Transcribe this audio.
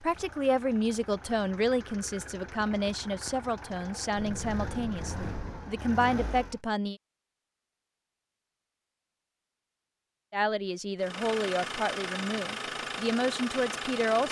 Practically every musical tone really consists of a combination of several tones sounding simultaneously. The combined effect upon the reality is either wholly or partly removed. The emotion towards Peter also